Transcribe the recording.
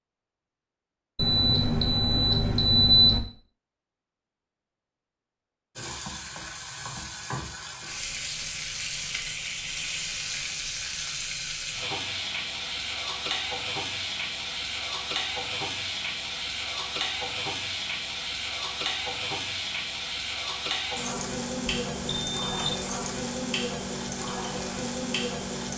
(no speech)